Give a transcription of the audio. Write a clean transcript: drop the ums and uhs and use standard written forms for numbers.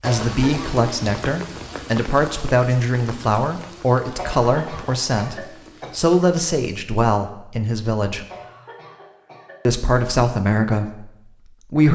As the bee collects nectar and departs without injuring the flower, or its color or scent, so let a sage dwell in his village. This part of South America. We